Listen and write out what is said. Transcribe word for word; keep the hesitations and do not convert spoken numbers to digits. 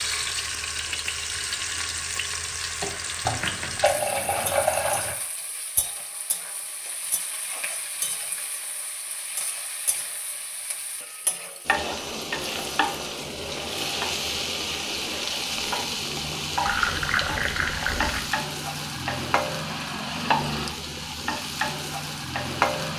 (no speech)